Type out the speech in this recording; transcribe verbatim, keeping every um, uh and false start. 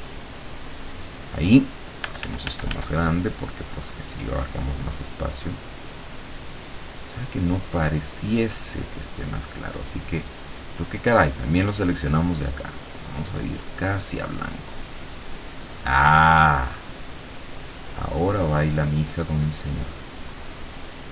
Ahí hacemos esto más grande porque pues que si abarcamos más espacio. O sea que no pareciese que esté más claro, así que lo que caray, también lo seleccionamos de acá. Vamos a ir casi a blanco. Ah, ahora baila mi hija con el señor.